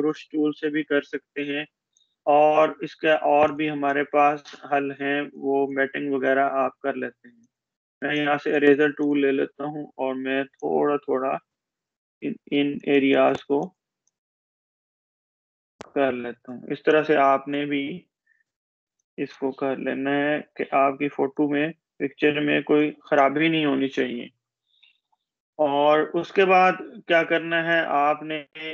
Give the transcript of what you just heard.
Brush tool से भी कर सकते हैं। और इसका और भी हमारे पास हल हैं, वो मैटिंग वगैरह आप कर लेते हैं। मैं यहाँ से इरेजर टूल ले लेता हूँ और मैं थोड़ा थोड़ा इन एरियाज को कर लेता हूँ। इस तरह से आपने भी इसको कर लेना है कि आपकी फोटो में, पिक्चर में कोई खराबी नहीं होनी चाहिए। और उसके बाद क्या करना है, आपने